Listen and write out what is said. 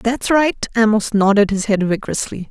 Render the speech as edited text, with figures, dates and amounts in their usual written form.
"That's right," Amos nodded his head vigorously.